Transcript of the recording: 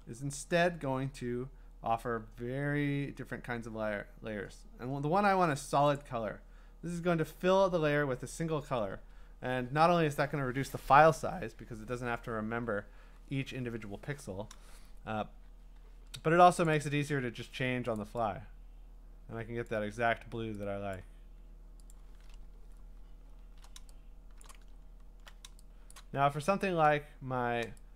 is instead going to offer very different kinds of layers. And the one I want is solid color. This is going to fill the layer with a single color. And not only is that going to reduce the file size because it doesn't have to remember each individual pixel, but it also makes it easier to just change on the fly. And I can get that exact blue that I like. Now for something like my